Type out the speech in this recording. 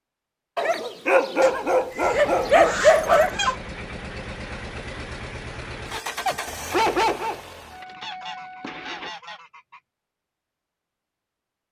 (no speech)